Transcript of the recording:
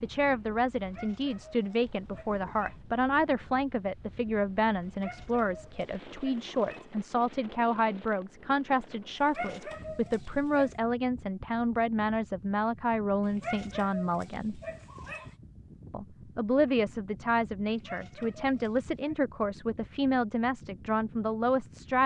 The chair of the resident indeed stood vacant before the hearth, but on either flank of it the figure of Bannon's in explorer's kit of tweed shorts and salted cowhide brogues contrasted sharply with the primrose elegance and town-bred manners of Malachi Roland St. John Mulligan. Oblivious of the ties of nature, to attempt illicit intercourse with a female domestic drawn from the lowest strata